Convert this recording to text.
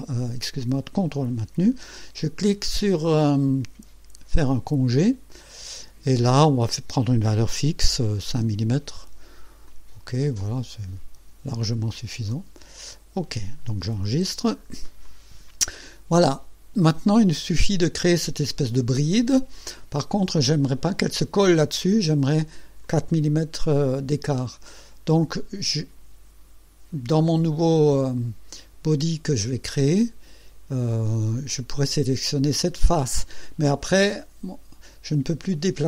excusez-moi, CTRL maintenu, je clique sur faire un congé, et là on va prendre une valeur fixe, 5 mm, ok, voilà, c'est largement suffisant. Ok, donc j'enregistre. Voilà, maintenant il suffit de créer cette espèce de bride. Par contre, j'aimerais pas qu'elle se colle là-dessus, j'aimerais 4 mm d'écart. Donc, dans mon nouveau body que je vais créer, je pourrais sélectionner cette face. Mais après, je ne peux plus déplacer